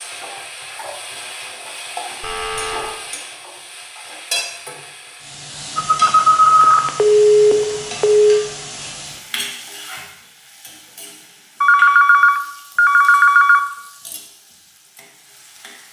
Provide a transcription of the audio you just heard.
(no speech)